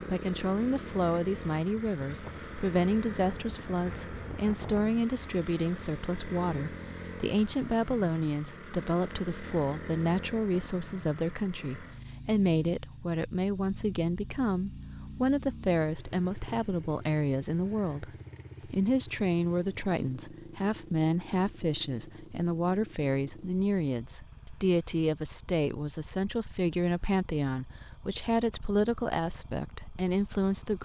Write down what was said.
by controlling the flow of these mighty rivers, preventing disastrous floods, and storing and distributing surplus water, the ancient Babylonians developed to the full the natural resources of their country and made it, what it may once again become, one of the fairest and most habitable areas in the world. In his train were the Tritons, half men, half fishes, and the water fairies, the Nereids. The deity of a state was a central figure in a pantheon, which had its political aspect and influenced the